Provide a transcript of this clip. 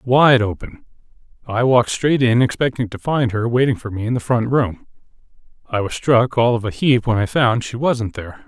wide open. I walked straight in, expecting to find her waiting for me in the front room. I was struck all of a heap when I found she wasn't there.